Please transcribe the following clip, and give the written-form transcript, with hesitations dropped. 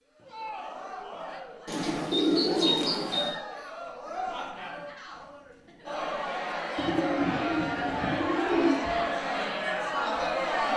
(no speech)